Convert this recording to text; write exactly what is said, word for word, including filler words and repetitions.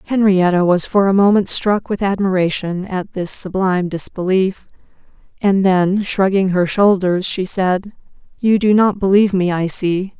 Henrietta was for a moment struck with admiration at this sublime disbelief, and then, shrugging her shoulders, she said, "You do not believe me, I see.